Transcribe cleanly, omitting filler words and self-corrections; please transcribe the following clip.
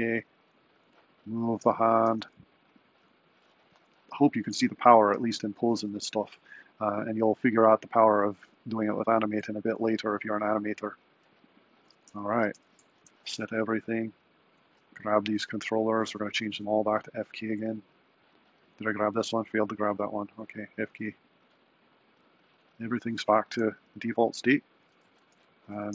Move the hand. I hope you can see the power, at least in posing this stuff. And you'll figure out the power of doing it with animating a bit later if you're an animator. Alright, set everything. Grab these controllers. We're going to change them all back to FK again. Did I grab this one? Failed to grab that one. Okay, FK. Everything's back to default state.